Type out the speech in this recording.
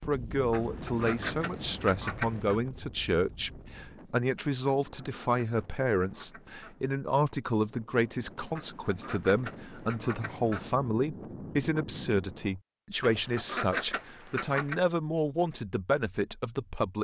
for a girl to lay so much stress upon going to church, and yet resolve to defy her parents in an article of the greatest consequence to them and to the whole family, is an absurdity. The situation is such that I never more wanted the benefit of the public